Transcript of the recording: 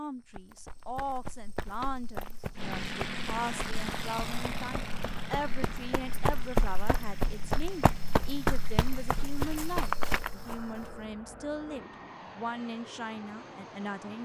palm trees, oaks and plantains, rushed with parsley and flowering thyme. Every tree and every flower had its name. Each of them was a human life. The human frame still lived, one in China and another in